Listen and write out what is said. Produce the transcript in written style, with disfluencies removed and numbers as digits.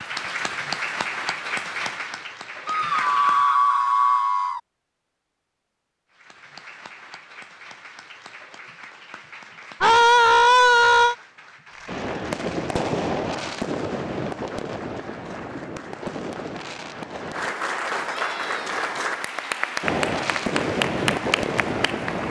(no speech)